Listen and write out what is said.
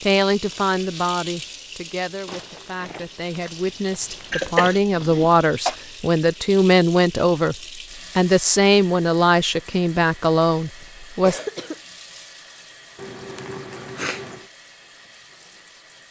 failing to find the body, together with the fact that they had witnessed the parting of the waters when the two men went over, and the same when Elisha came back alone, was